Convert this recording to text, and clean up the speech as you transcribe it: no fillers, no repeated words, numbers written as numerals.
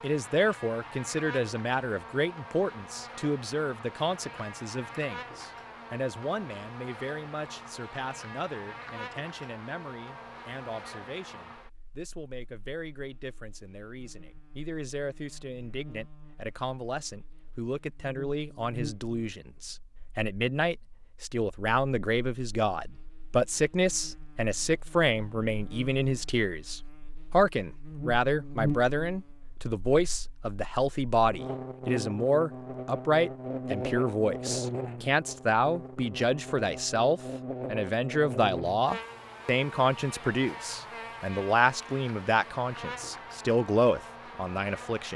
It is therefore considered as a matter of great importance to observe the consequences of things. And as one man may very much surpass another in attention and memory and observation, this will make a very great difference in their reasoning. Neither is Zarathustra indignant at a convalescent who looketh tenderly on his delusions, and at midnight stealeth round the grave of his God. But sickness and a sick frame remain even in his tears. Hearken, rather, my brethren, to the voice of the healthy body. It is a more upright and pure voice. Canst thou be judge for thyself, an avenger of thy law? Same conscience produce, and the last gleam of that conscience still gloweth on thine affliction.